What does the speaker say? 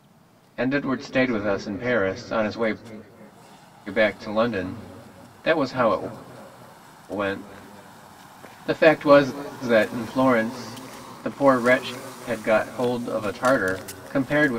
And Edward stayed with us in Paris on his way back to London. That was how it went. The fact was that in Florence, the poor wretch had got hold of a Tartar, compared